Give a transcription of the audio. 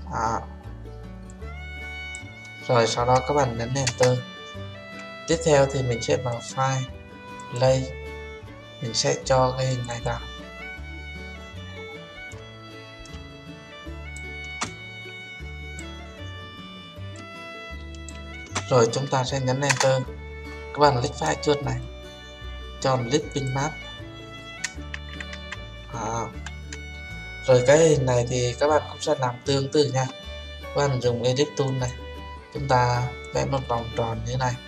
Rồi sau đó các bạn nhấn Enter. Tiếp theo thì mình sẽ vào file Lay, mình sẽ cho cái hình này vào. Rồi chúng ta sẽ nhấn Enter. Các bạn click file chuột này, chọn Living Map. Rồi cái hình này thì các bạn cũng sẽ làm tương tự nha. Các bạn dùng Edit Tool này, chúng ta vẽ một vòng tròn như thế này.